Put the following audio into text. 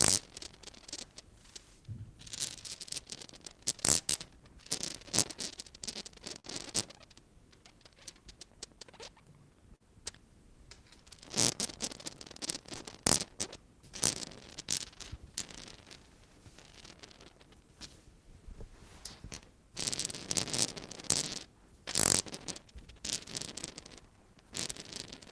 (no speech)